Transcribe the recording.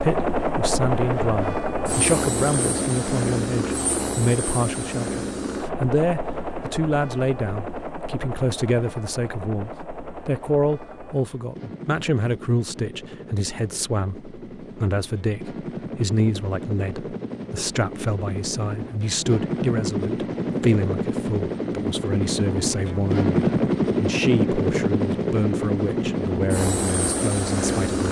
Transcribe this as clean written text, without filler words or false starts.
The pit was sandy and dry. A shock of brambles hung upon one edge and made a partial shelter. And there the two lads lay down, keeping close together for the sake of warmth. Their quarrel all forgotten. Matcham had a cruel stitch and his head swam. And as for Dick, his knees were like lead. The strap fell by his side and he stood irresolute, feeling like a fool that was for any service save one only. And she, poor shrew, was burned for a witch and the wearing of men's clothes in spite of her